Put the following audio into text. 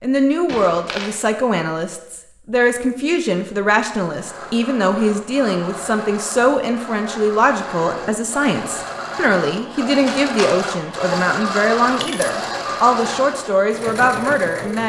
In the new world of the psychoanalysts, there is confusion for the rationalist, even though he is dealing with something so inferentially logical as a science. Generally, he didn't give the oceans or the mountains very long either. All the short stories were about murder and madness.